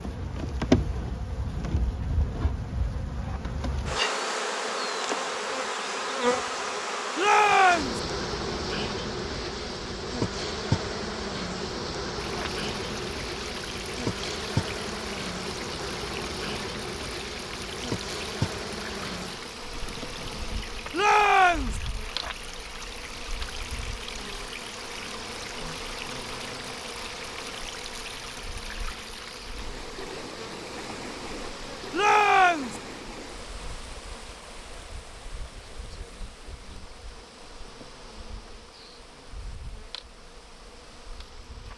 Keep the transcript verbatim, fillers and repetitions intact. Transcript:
(no speech)